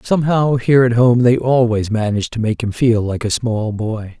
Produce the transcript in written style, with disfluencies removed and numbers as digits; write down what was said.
Somehow, here at home, they always managed to make him feel like a small boy.